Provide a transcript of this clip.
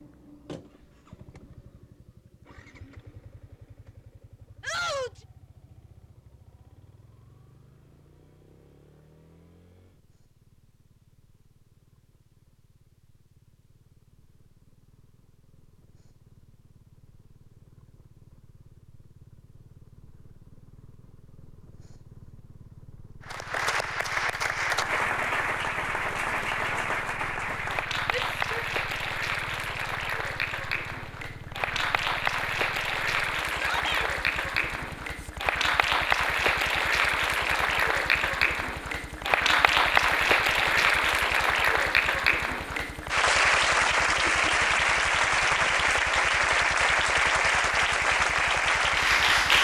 (no speech)